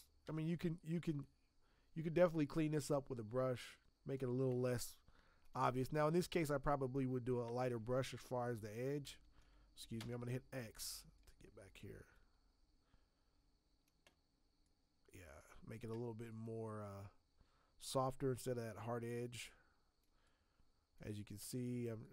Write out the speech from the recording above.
I mean, you can definitely clean this up with a brush, make it a little less obvious. Now, in this case, I probably would do a lighter brush as far as the edge. Excuse me, I'm gonna hit X to get back here. Yeah, make it a little bit more softer instead of that hard edge. As you can see, I'm